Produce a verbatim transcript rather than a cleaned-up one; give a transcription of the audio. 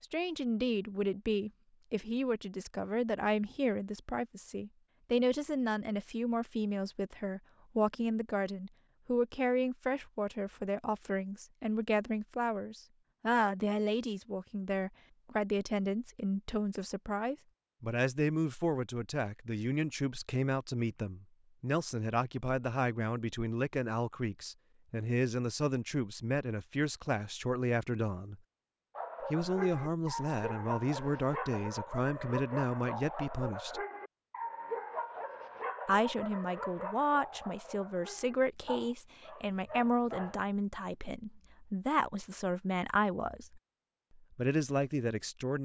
Strange indeed would it be if he were to discover that I am here in this privacy." They noticed a nun and a few more females with her walking in the garden, who were carrying fresh water for their offerings, and were gathering flowers. "Ah, there are ladies walking there," cried the attendants in tones of surprise. But as they moved forward to attack, the Union troops came out to meet them. Nelson had occupied the high ground between Lick and Owl Creeks, and his and the Southern troops met in a fierce clash shortly after dawn. He was only a harmless lad, and while these were dark days, a crime committed now might yet be punished. I showed him my gold watch, my silver cigarette case, and my emerald and diamond tie pin. That was the sort of man I was. But it is likely that extraordinary